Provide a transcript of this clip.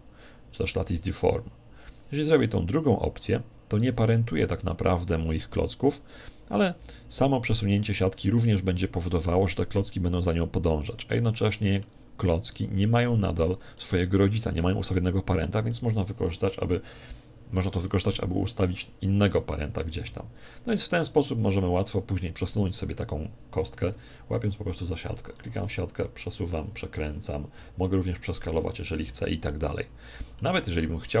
slash lattice deform. Jeżeli zrobię tą drugą opcję, to nie parentuję tak naprawdę moich klocków, ale samo przesunięcie siatki również będzie powodowało, że te klocki będą za nią podążać, a jednocześnie klocki nie mają nadal swojego rodzica, nie mają ustawionego parenta, więc można to wykorzystać, aby ustawić innego parenta gdzieś tam. No więc w ten sposób możemy łatwo później przesunąć sobie taką kostkę, łapiąc po prostu za siatkę. Klikam w siatkę, przesuwam, przekręcam, mogę również przeskalować, jeżeli chcę i tak dalej. Nawet jeżeli bym chciał